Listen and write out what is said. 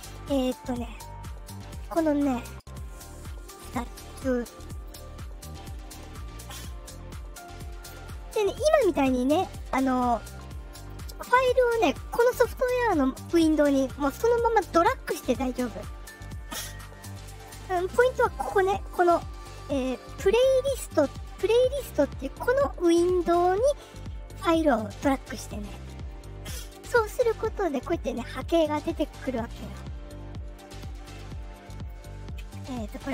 このね、2つ。でね、今みたいにね、ファイルをね、このソフトウェアのウィンドウにもうそのままドラッグして大丈夫。ポイントはここね、この、プレイリストっていうこのウィンドウにファイルをドラッグしてね。そうすることでこうやってね、波形が出てくるわけよ。これ